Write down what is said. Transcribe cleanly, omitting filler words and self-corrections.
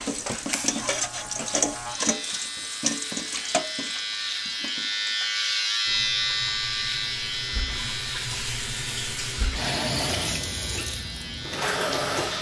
(no speech)